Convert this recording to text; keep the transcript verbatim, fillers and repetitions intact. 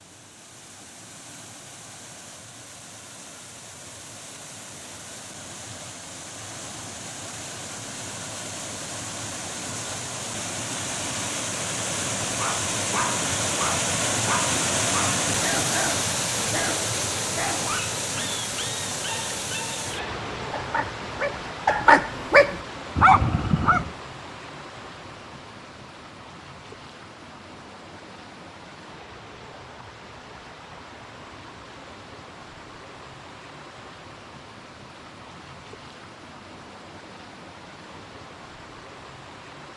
(no speech)